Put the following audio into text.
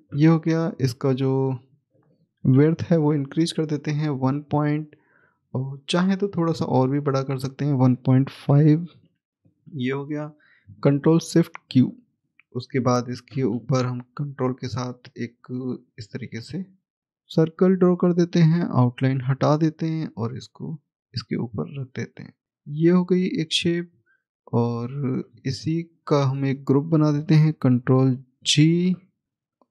ये हो गया। इसका जो विड्थ है वो इंक्रीज कर देते हैं 1 पॉइंट, और चाहे तो थोड़ा सा और भी बड़ा कर सकते हैं 1.5। ये हो गया। कंट्रोल शिफ्ट क्यू, उसके बाद इसके ऊपर हम कंट्रोल के साथ एक इस तरीके से सर्कल ड्रॉ कर देते हैं, आउटलाइन हटा देते हैं और इसको इसके ऊपर रख देते हैं। ये हो गई एक शेप, और इसी का हम एक ग्रुप बना देते हैं। कंट्रोल जी,